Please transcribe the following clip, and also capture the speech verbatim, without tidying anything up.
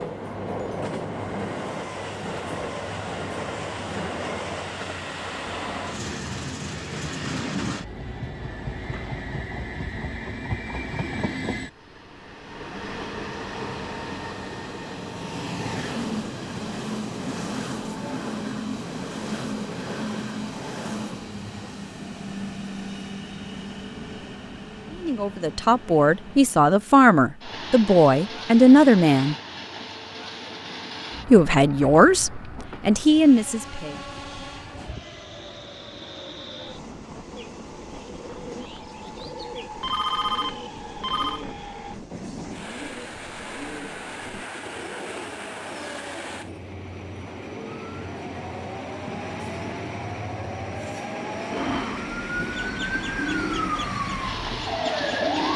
Over the top board, he saw the farmer, the boy, and another man. "You have had yours?" And he and Missus Pig.